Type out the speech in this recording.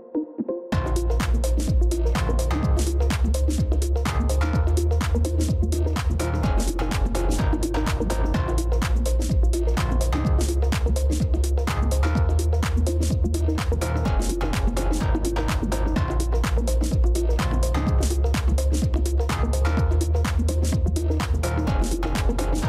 (no speech)